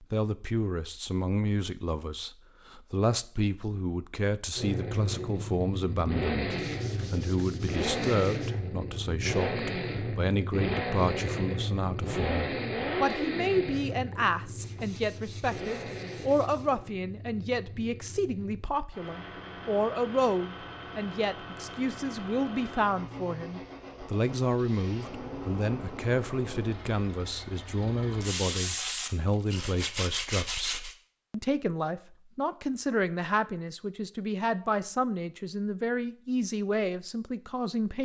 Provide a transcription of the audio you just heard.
They are the purists among music lovers, the last people who would care to see the classical forms abandoned, and who would be disturbed, not to say shocked, by any great departure from the sonata form. But he may be an ass and yet respected, or a ruffian and yet be exceedingly popular, or a rogue, and yet excuses will be found for him. The legs are removed, and then a carefully fitted canvas is drawn over the body and held in place by straps. Taken life, not considering the happiness which is to be had by some natures in the very easy way of simply causing pain